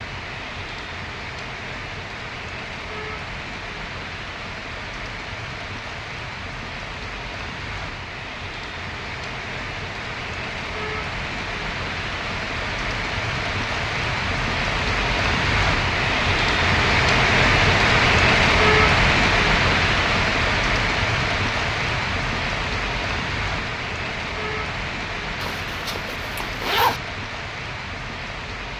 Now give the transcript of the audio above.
(no speech)